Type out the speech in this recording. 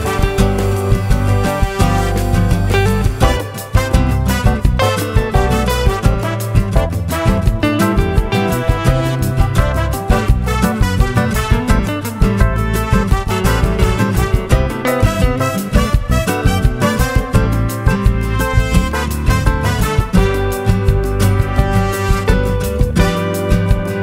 (no speech)